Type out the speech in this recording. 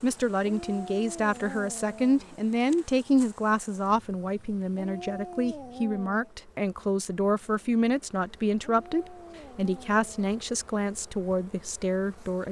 Mr. Luddington gazed after her a second, and then, taking his glasses off and wiping them energetically, he remarked, and closed the door for a few minutes, not to be interrupted, and he cast an anxious glance toward the stair door